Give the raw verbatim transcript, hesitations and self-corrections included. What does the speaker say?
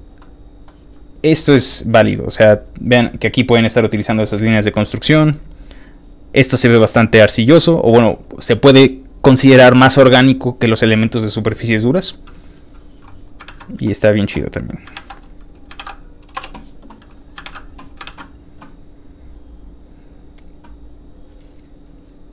Esto es válido, o sea, vean que aquí pueden estar utilizando esas líneas de construcción. Esto se ve bastante arcilloso, o bueno, se puede considerar más orgánico que los elementos de superficies duras. Y está bien chido también.